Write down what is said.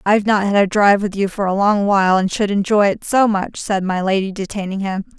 "I've not had a drive with you for a long while, and should enjoy it so much," said my lady, detaining him.